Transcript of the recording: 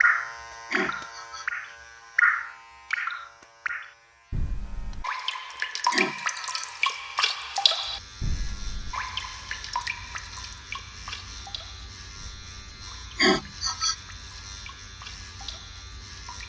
(no speech)